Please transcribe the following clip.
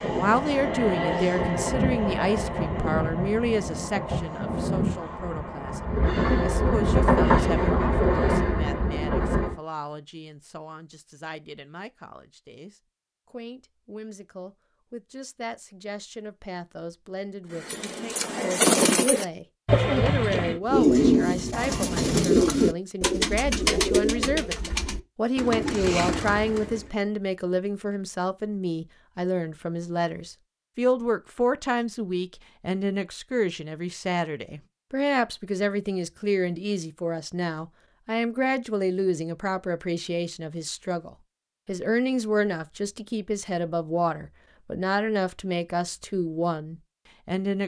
While they are doing it, they are considering the ice cream parlor merely as a section of social protoplasm. I suppose you fellows have your awful dose of mathematics and philology and so on, just as I did in my college days. Quaint, whimsical, with just that suggestion of pathos blended with it, which makes the play. As a literary well-wisher, I stifle my maternal feelings and congratulate you unreservedly. What he went through while trying with his pen to make a living for himself and me, I learned from his letters. Field work 4 times a week and an excursion every Saturday. Perhaps because everything is clear and easy for us now, I am gradually losing a proper appreciation of his struggle. His earnings were enough just to keep his head above water, but not enough to make us two one. And an